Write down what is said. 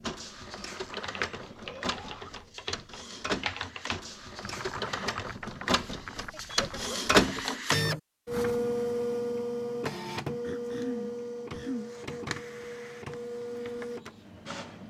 (no speech)